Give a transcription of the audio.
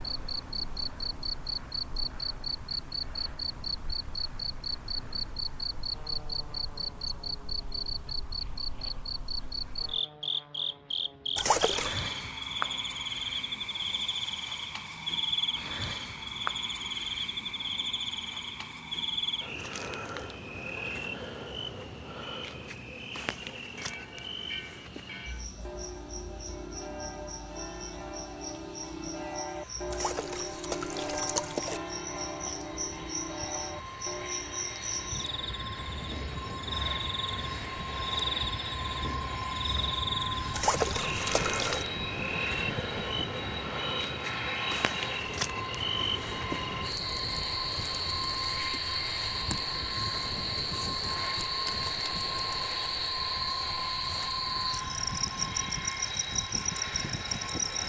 (no speech)